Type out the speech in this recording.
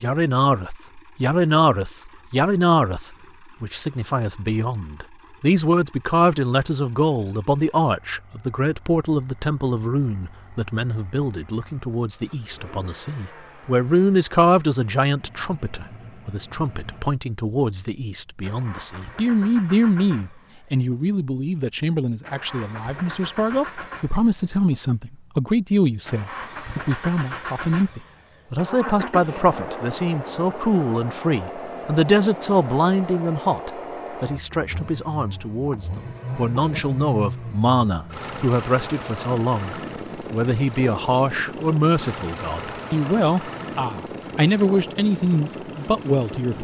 Yarinareth, Yarinareth, Yarinareth, which signifieth beyond. These words be carved in letters of gold upon the arch of the great portal of the temple of Rune that men have builded looking towards the east upon the sea, where Rune is carved as a giant trumpeter, with his trumpet pointing towards the east beyond the sea. Dear me. And you really believe that Chamberlain is actually alive, Mr. Spargo? You promised to tell me something. A great deal, you said. But we found that coffin empty. But as they passed by the prophet, they seemed so cool and free, and the desert so blinding and hot, that he stretched up his arms towards them. For none shall know of Mana, who hath rested for so long, whether he be a harsh or merciful God. You well? I never wished anything but well to your